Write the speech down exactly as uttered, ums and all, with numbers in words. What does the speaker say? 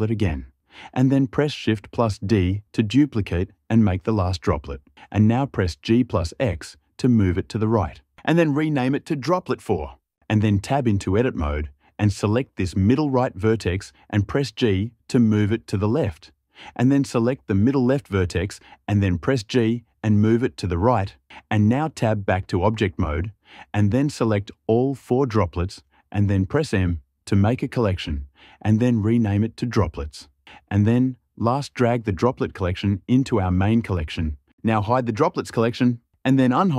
it again, and then press Shift plus D to duplicate and make the last droplet. And now press G plus X to move it to the right, and then rename it to Droplet four. And then tab into Edit mode and select this middle right vertex and press G to move it to the left. And then select the middle left vertex and then press G and move it to the right. And now tab back to Object mode and then select all four droplets and then press M to make a collection and then rename it to Droplets. And then last drag the droplet collection into our main collection. Now hide the Droplets collection and then unhide